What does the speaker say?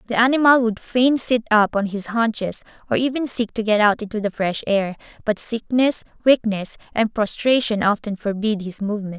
The animal would fain sit up on his haunches or even seek to get out into the fresh air, but sickness, weakness, and prostration often forbid his movement.